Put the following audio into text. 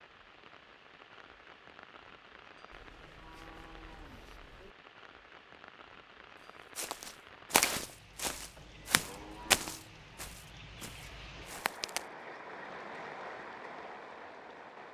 (no speech)